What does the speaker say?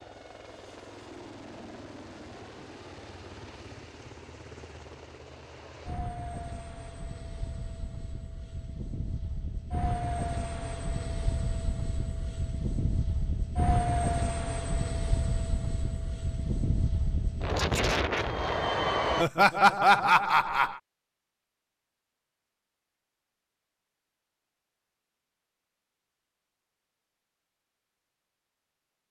(no speech)